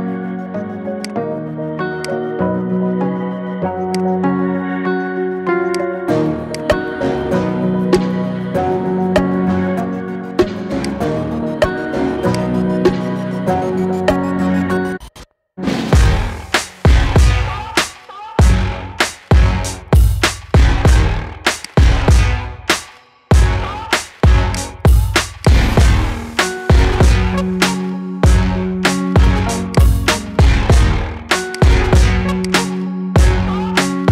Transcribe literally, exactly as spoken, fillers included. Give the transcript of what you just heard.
(no speech)